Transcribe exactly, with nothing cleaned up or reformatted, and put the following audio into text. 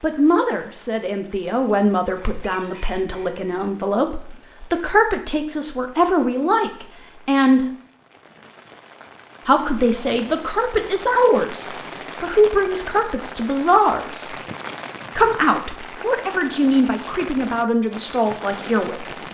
"But, Mother," said Anthea, when Mother put down the pen to lick an envelope, "the carpet takes us wherever we like, and—" "How could they say, 'The carpet is ours'? For who brings carpets to bazaars? Come out! Whatever do you mean by creeping about under the stalls like earwigs?